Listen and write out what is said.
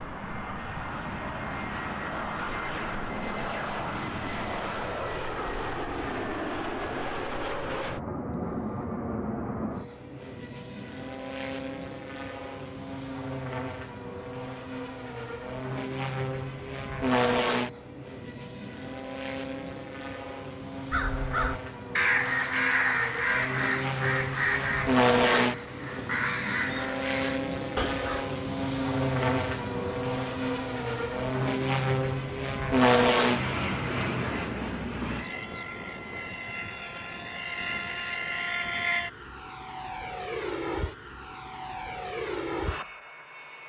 (no speech)